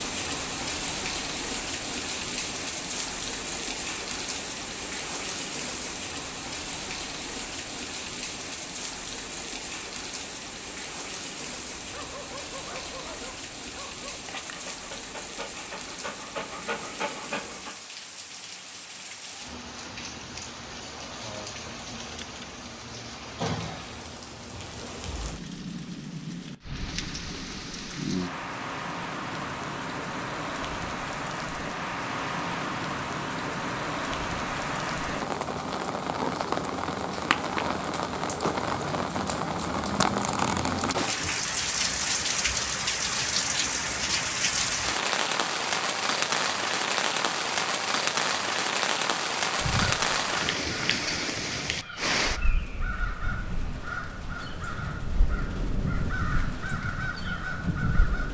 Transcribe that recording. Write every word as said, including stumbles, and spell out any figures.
(no speech)